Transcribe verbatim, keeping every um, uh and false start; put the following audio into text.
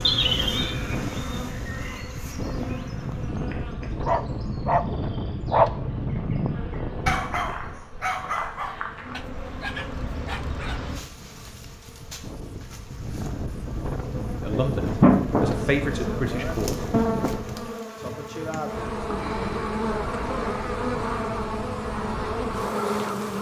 London was a favourite at the British court.